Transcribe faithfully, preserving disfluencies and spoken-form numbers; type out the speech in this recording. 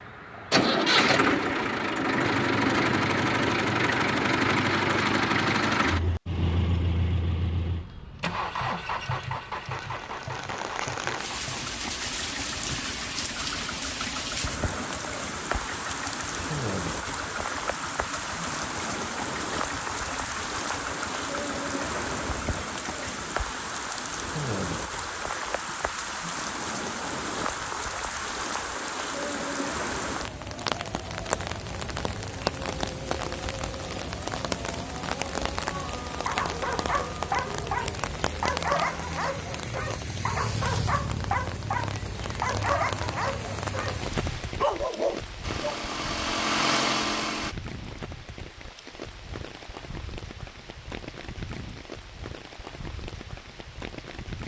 (no speech)